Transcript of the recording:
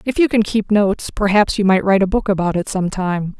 If you can keep notes, perhaps you might write a book about it sometime.